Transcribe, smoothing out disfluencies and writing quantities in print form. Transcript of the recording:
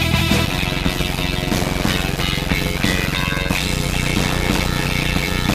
(no speech)